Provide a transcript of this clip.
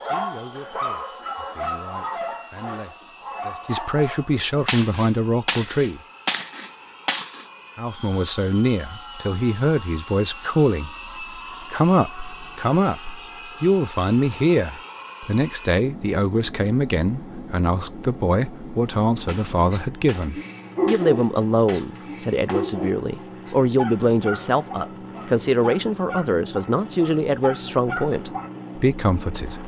He rode with horse, looking right and left, lest his prey should be sheltering behind a rock or tree. Alfman was so near till he heard his voice calling, come up, you'll find me here." The next day the ogress came again and asked the boy what answer the father had given. "You leave him alone," said Edward severely, "or you'll be blowing yourself up." Consideration for others was not usually Edward's strong point. "Be comforted.